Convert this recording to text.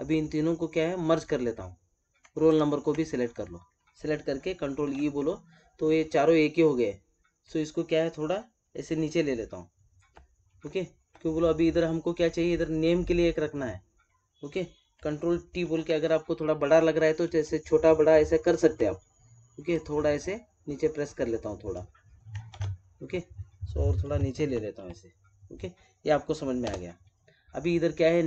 अभी इन तीनों को क्या है मर्ज कर लेता हूँ। रोल नंबर को भी सिलेक्ट कर लो, सिलेक्ट करके कंट्रोल ई बोलो तो ये चारों एक ही हो गए। सो इसको क्या है थोड़ा ऐसे नीचे ले लेता हूँ। ओके, क्यों बोलो अभी इधर हमको क्या चाहिए, इधर नेम के लिए एक रखना है। ओके, कंट्रोल टी बोल के अगर आपको थोड़ा बड़ा लग रहा है तो जैसे छोटा बड़ा ऐसे कर सकते हैं आप। ओके, थोड़ा ऐसे नीचे प्रेस कर लेता हूँ थोड़ा। ओके, सो और थोड़ा नीचे ले लेता हूँ ऐसे। ओके, ये आपको समझ में आ गया। अभी इधर क्या है